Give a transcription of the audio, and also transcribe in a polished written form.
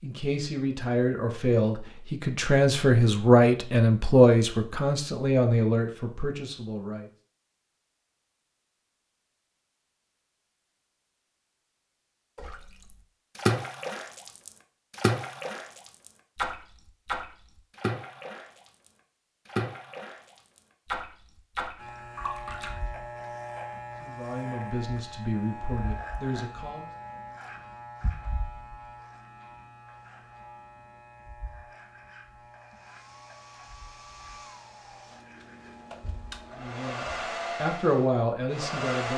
In case he retired or failed, he could transfer his right, and employees were constantly on the alert for purchasable rights. Volume of business to be reported. There is a call. After a while, Edison got a